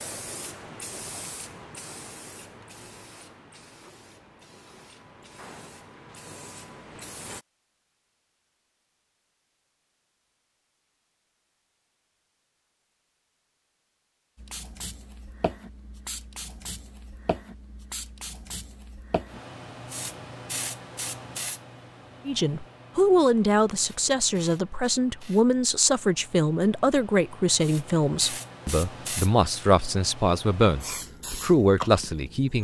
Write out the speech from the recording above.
Who will endow the successors of the present women's suffrage film and other great crusading films? The mast, rafts and spars were burned. The crew worked lustily, keeping